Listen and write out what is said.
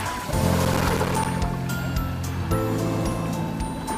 (no speech)